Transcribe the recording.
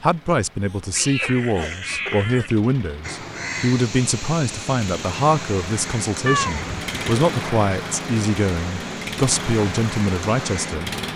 Had Bryce been able to see through walls or hear through windows, he would have been surprised to find that the Harker of this consultation was not the quiet, easygoing, gossipy old gentleman of Wrychester